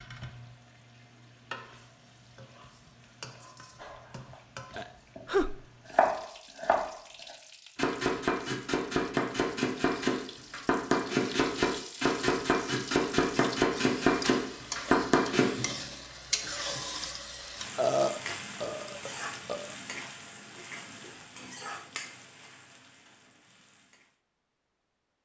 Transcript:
(no speech)